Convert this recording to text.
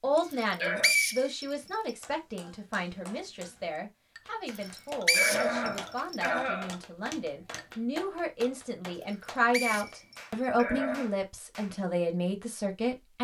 Old Nanny, though she was not expecting to find her mistress there, having been told that she was gone that afternoon to London, knew her instantly and cried out, never opening her lips until they had made the circuit